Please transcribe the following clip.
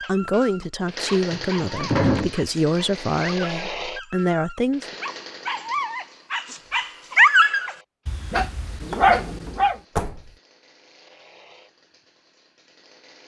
I'm going to talk to you like a mother, because yours are far away, and there are things...